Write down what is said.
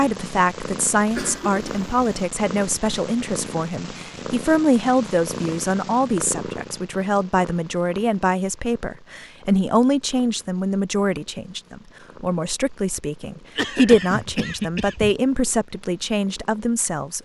Despite the fact that science, art, and politics had no special interest for him, he firmly held those views on all these subjects which were held by the majority and by his paper, and he only changed them when the majority changed them. Or more strictly speaking, he did not change them, but they imperceptibly changed of themselves